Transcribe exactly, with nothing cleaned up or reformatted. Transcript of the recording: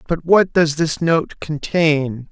But what does this note contain?